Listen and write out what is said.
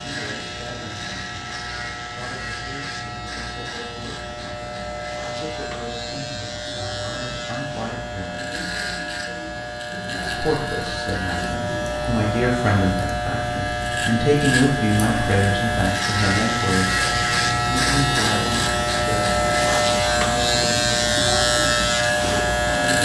Porthos, said Madeline, my dear friend and benefactor, and taking with you my prayers and thanks to Him as words, you can